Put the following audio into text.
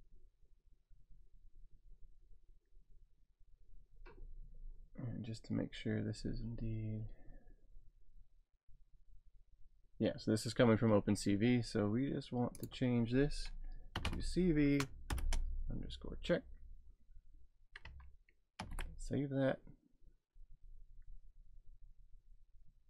And just to make sure this is indeed, yeah, so this is coming from OpenCV, so we just want to change this to CV_check. Save that.